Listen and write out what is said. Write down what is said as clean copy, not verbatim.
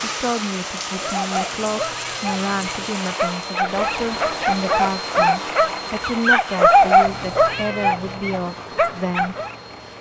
He told me to put on my cloak and run to Jonathan, to the doctor and the parsons. I could not guess the use that either would be of them.